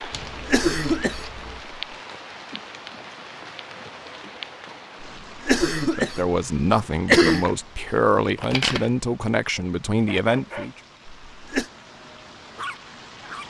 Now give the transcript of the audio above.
There was nothing but the most purely coincidental connection between the event feature